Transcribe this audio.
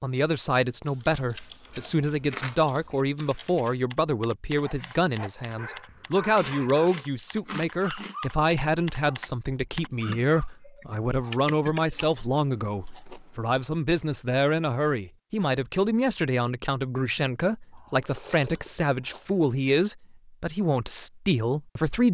On the other side it's no better. As soon as it gets dark, or even before, your brother will appear with his gun in his hands. Look out, you rogue, you soup maker! If I hadn't had something to keep me here, I would have run over myself long ago, for I've some business there in a hurry." He might have killed him yesterday on account of Grushenka, like the frantic, savage fool he is, but he won't steal. For 3